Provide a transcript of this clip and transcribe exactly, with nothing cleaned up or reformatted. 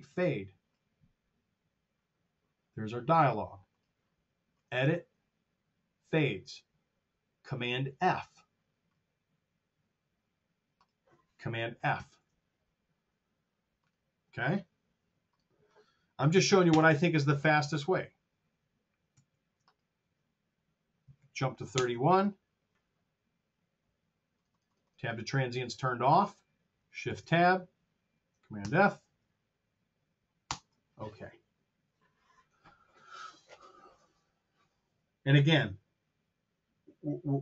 fade. There's our dialog. Edit, fades. Command F. Command F. Okay? I'm just showing you what I think is the fastest way. Jump to thirty-one. Tab to transients turned off. Shift tab. Command F. Okay. And again,